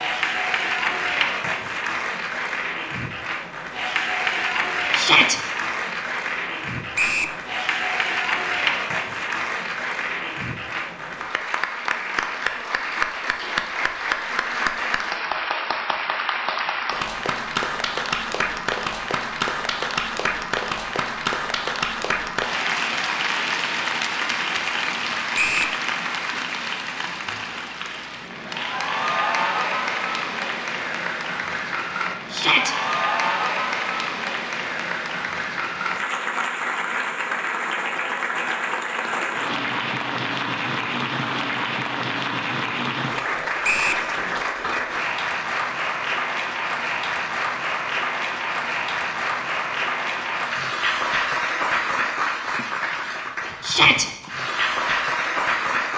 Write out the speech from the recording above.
Shit. Shit. Shit.